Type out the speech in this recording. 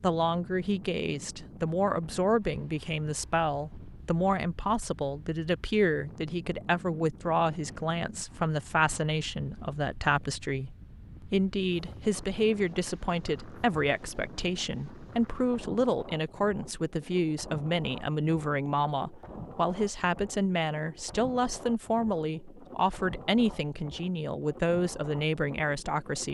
The longer he gazed, the more absorbing became the spell. The more impossible did it appear that he could ever withdraw his glance from the fascination of that tapestry. Indeed, his behavior disappointed every expectation and proved little in accordance with the views of many a maneuvering mama, while his habits and manner, still less than formerly, offered anything congenial with those of the neighboring aristocracy.